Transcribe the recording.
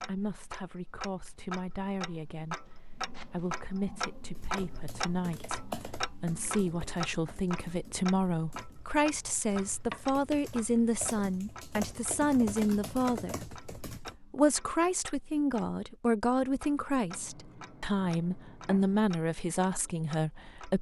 I must have recourse to my diary again. I will commit it to paper tonight, and see what I shall think of it tomorrow. Christ says the Father is in the Son, and the Son is in the Father. Was Christ within God, or God within Christ? Time, and the manner of his asking her,